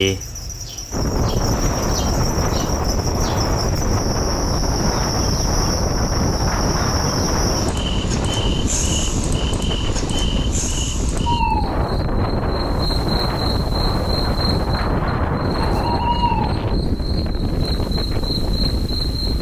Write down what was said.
(no speech)